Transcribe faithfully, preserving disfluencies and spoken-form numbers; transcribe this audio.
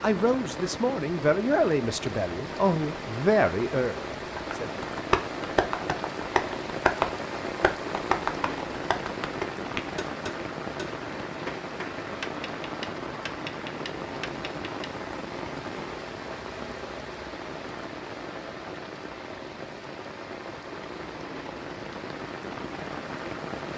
"I rose this morning very early, Mister Bennet. Oh, very early," said he.